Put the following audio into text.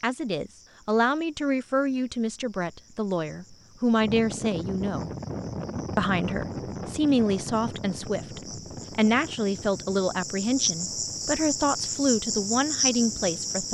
As it is, allow me to refer you to Mr. Brett, the lawyer, whom I dare say you know." Behind her, seemingly soft and swift, and naturally felt a little apprehension, but her thoughts flew to the one hiding place for thought.